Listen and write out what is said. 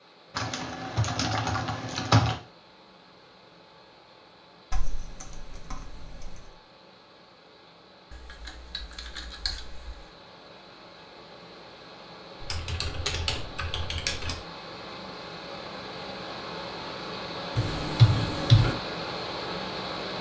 (no speech)